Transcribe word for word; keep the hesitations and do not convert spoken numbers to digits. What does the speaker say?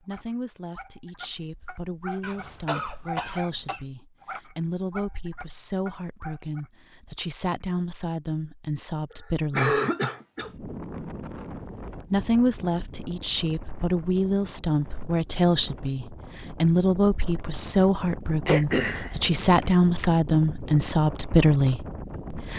Nothing was left to each sheep but a wee little stump where a tail should be, and Little Bo Peep was so heartbroken that she sat down beside them and sobbed bitterly. Nothing was left to each sheep but a wee little stump where a tail should be, and Little Bo Peep was so heartbroken that she sat down beside them and sobbed bitterly.